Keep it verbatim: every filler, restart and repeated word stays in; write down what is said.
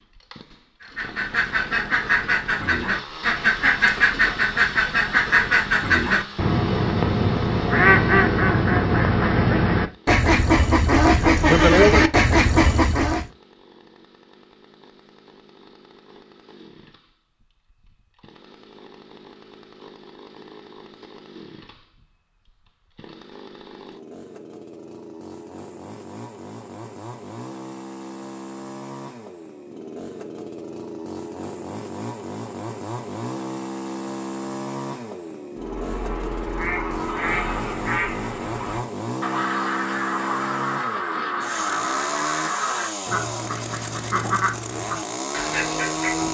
(no speech)